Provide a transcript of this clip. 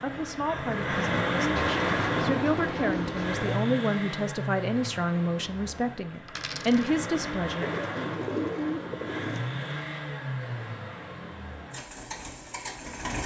Mark was small part of this conversation. Sir Gilbert Carrington was the only one who testified any strong emotion respecting it, and his displeasure.